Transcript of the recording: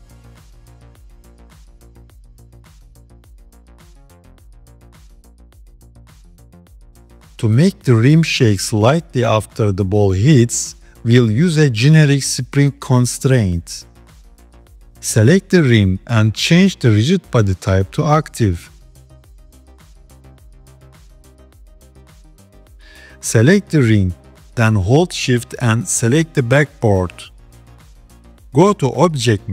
To make the rim shake slightly after the ball hits, we'll use a generic spring constraint. Select the rim and change the rigid body type to active. Select the ring, then hold Shift and select the backboard. Go to Object